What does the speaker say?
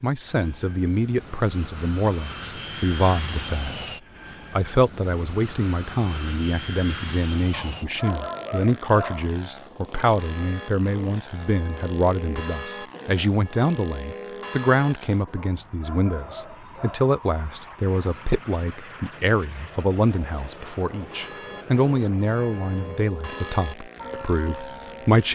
My sense of the immediate presence of the Morlocks revived with that. I felt that I was wasting my time in the academic examination of machinery, that any cartridges or powder there may once have been had rotted into dust. As you went down the lane, the ground came up against these windows, until at last there was a pit like the area of a London house before each, and only a narrow line of daylight at the top to prove my